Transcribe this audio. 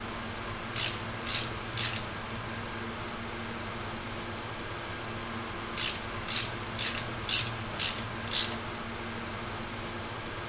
(no speech)